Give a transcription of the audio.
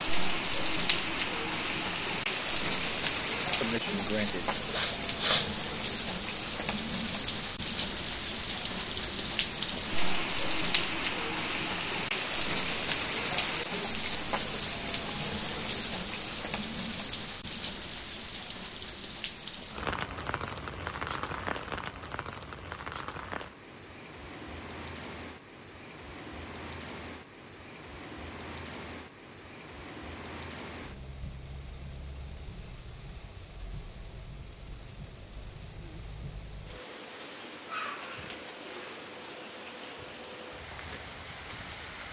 Permission granted.